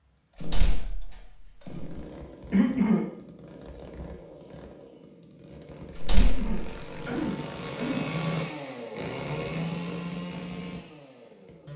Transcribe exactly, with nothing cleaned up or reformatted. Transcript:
(no speech)